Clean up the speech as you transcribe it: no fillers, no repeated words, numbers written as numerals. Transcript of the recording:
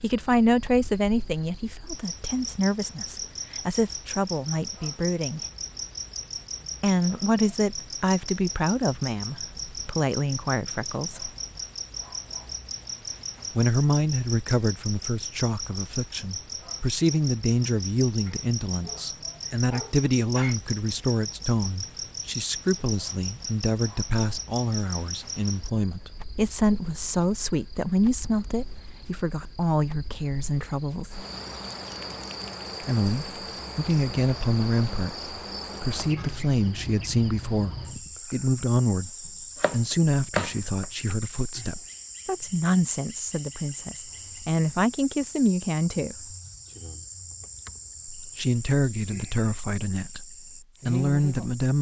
He could find no trace of anything, yet he felt a tense nervousness, as if trouble might be brooding. "And what is it I've to be proud of, ma'am?" politely inquired Freckles. When her mind had recovered from the first shock of affliction, perceiving the danger of yielding to indolence, and that activity alone could restore its tone, she scrupulously endeavored to pass all her hours in employment. Its scent was so sweet that when you smelt it, you forgot all your cares and troubles. Emily, looking again upon the rampart, perceived the flame she had seen before. It moved onward, and soon after she thought she heard a footstep. "That's nonsense," said the princess, "and if I can kiss him, you can too." She interrogated the terrified Annette, and learned that Madame